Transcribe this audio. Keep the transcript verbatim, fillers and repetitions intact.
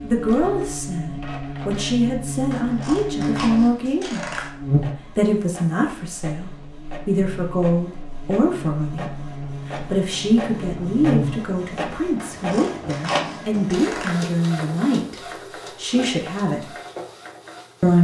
The girls said what she had said on each of the former occasions, that it was not for sale, either for gold or for money, but if she could get leave to go to the prince who lived there and beat him during the night, she should have it.